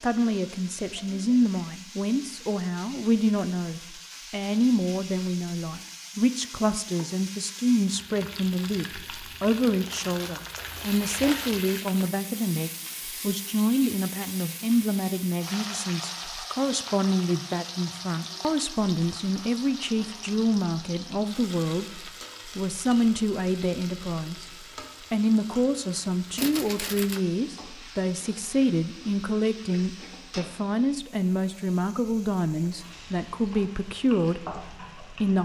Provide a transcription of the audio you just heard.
Suddenly a conception is in the mind. Whence or how, we do not know, any more than we know life. Rich clusters and festoons spread from the lip over each shoulder, and the central lip on the back of the neck was joined in a pattern of emblematic magnificence corresponding with that in front. Correspondents in every chief jewel market of the world were summoned to aid their enterprise, and in the course of some 2 or 3 years they succeeded in collecting the finest and most remarkable diamonds that could be procured in the